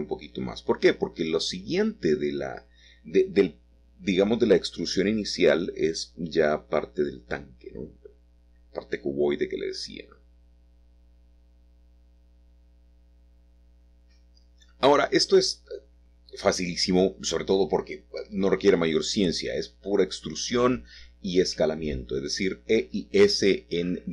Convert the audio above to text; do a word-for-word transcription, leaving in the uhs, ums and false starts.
un poquito más. ¿Por qué? Porque lo siguiente de la, de, del, digamos, de la extrusión inicial es ya parte del tanque, ¿no? Parte cuboide que le decía, ¿no? Ahora, esto es facilísimo, sobre todo porque no requiere mayor ciencia, es pura extrusión y escalamiento, es decir, E y S en